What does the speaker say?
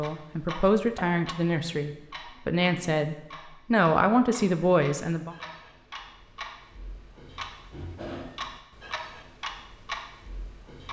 and proposed retiring to the nursery, but Nan said, "No, I want to see the boys and the barn."